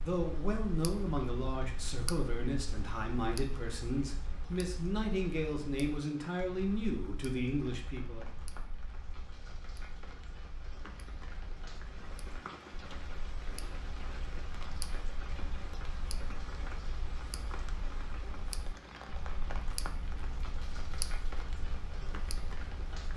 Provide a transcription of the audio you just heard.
Though well known among a large circle of earnest and high-minded persons, Miss Nightingale's name was entirely new to the English people.